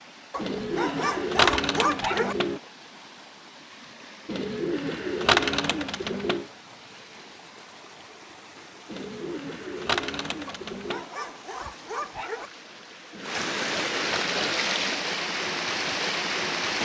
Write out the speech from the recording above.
(no speech)